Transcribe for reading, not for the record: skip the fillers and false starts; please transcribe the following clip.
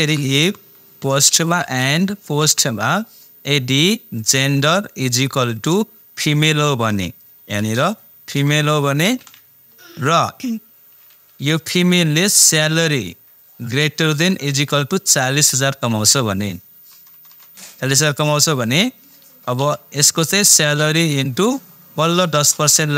if post and post यदि gender is equal to female हो भने यानी र female हो भने र यो female ले salary greater than is equal to 40,000 कमाउँछ भने 40,000 कमाउँछ भने अब यसको चाहिँ salary into बल्ल 10%